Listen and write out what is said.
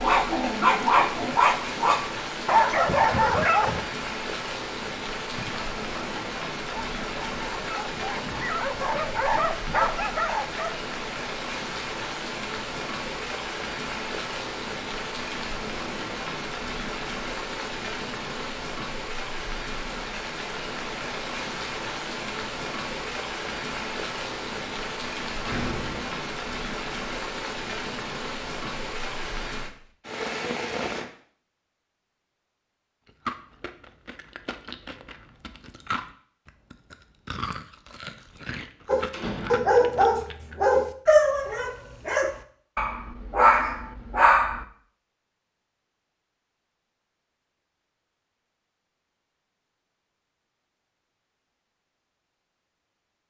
(no speech)